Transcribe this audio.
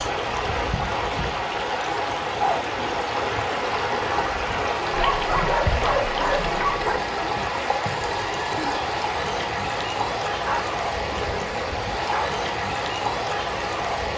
(no speech)